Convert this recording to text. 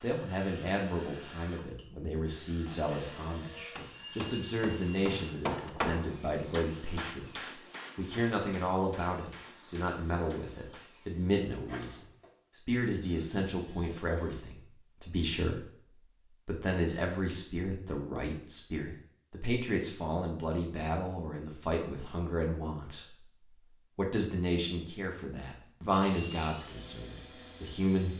They'll have an admirable time of it when they receive zealous homage. Just observe the nation that is defended by devoted patriots. We care nothing at all about it. Do not meddle with it. Admit no reason. Spirit is the essential point for everything, to be sure. But then is every spirit the right spirit? The patriots fall in bloody battle or in the fight with hunger and want. What does the nation care for that? Divine is God's concern. The human